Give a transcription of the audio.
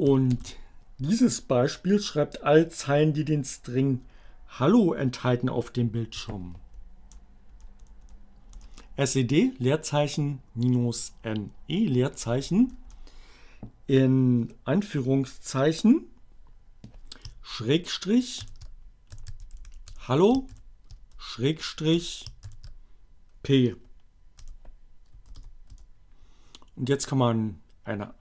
Und dieses Beispiel schreibt all Zeilen, die den String Hallo enthalten, auf dem Bildschirm. SED, Leerzeichen, minus NE, Leerzeichen, in Anführungszeichen, Schrägstrich, Hallo, Schrägstrich, P. Und jetzt kann man eine